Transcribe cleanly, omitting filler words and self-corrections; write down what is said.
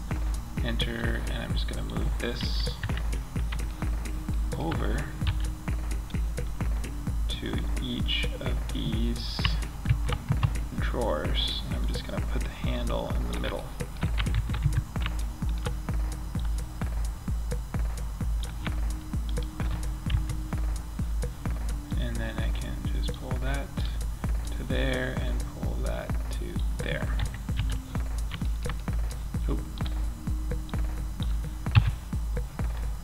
enter, and I'm just going to move this over to each of these drawers, and I'm just going to put the handle in the middle. And then I can just pull that to there and pull that to there.